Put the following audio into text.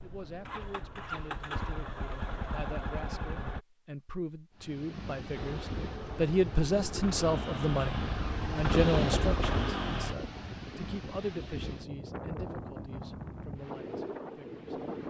It was afterwards pretended to Mr. Ricardo by that rascal, and proved too by figures, that he had possessed himself of the money, on general instructions, he said, to keep other deficiencies and difficulties from the light of figures.